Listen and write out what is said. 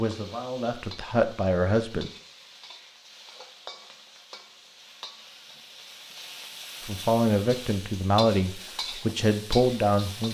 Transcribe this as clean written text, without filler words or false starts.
Was the vial left at the hut by her husband? From falling a victim to the malady which had pulled down